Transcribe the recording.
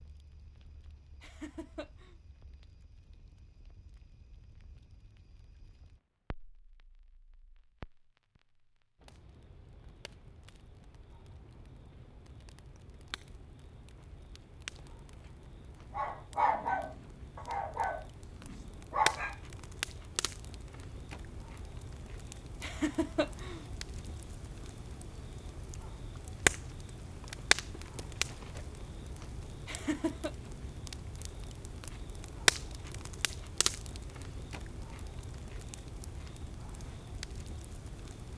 (no speech)